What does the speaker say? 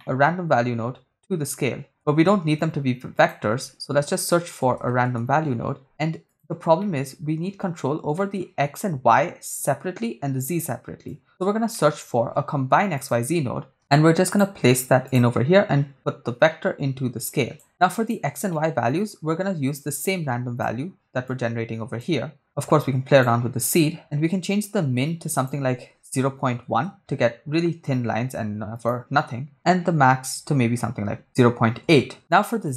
a random value node to the scale. But we don't need them to be vectors, so let's just search for a random value node. And the problem is we need control over the x and y separately and the z separately. So we're going to search for a combine xyz node, and we're just going to place that in over here and put the vector into the scale. Now for the x and y values, we're going to use the same random value that we're generating over here. Of course, we can play around with the seed, and we can change the min to something like 0.1 to get really thin lines and for nothing, and the max to maybe something like 0.8. Now for the